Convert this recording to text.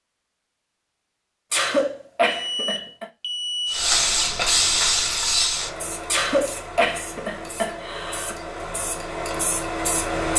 (no speech)